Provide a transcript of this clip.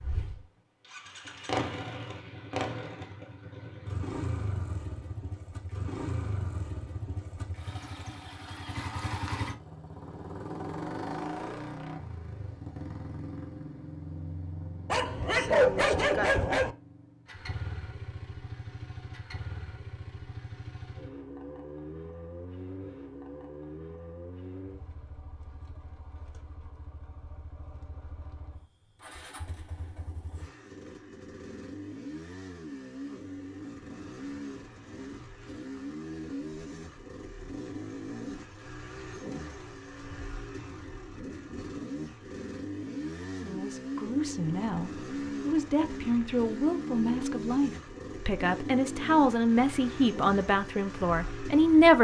Now. It was death peering through a willful mask of life. Pick up and his towels in a messy heap on the bathroom floor, and he never